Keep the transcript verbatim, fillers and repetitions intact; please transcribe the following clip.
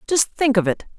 Just think of it.